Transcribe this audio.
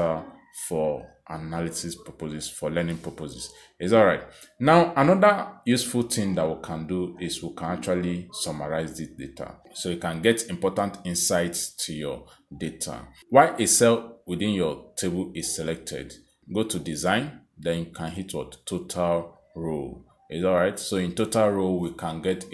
for analysis purposes, for learning purposes. It's all right. Now, another useful thing that we can do is we can actually summarize this data, so you can get important insights to your data. While a cell within your table is selected, go to design, then you can hit what? Total row. It's all right. So in total row, we can get